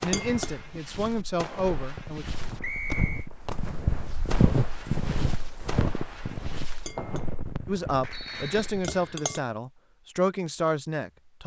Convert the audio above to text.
In an instant, he had swung himself over and was... He was up, adjusting herself to the saddle, stroking Starr's neck,